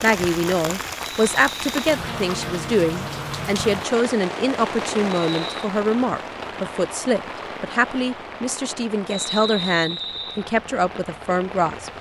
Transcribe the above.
Maggie, we know, was apt to forget the things she was doing, and she had chosen an inopportune moment for her remark. Her foot slipped, but happily Mr. Stephen Guest held her hand and kept her up with a firm grasp.